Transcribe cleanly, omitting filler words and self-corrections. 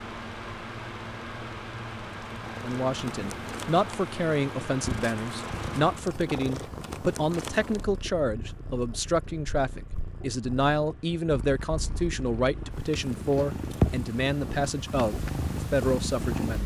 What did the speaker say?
in Washington, not for carrying offensive banners, not for picketing, but on the technical charge of obstructing traffic, is a denial even of their constitutional right to petition for and demand the passage of the Federal Suffrage Amendment.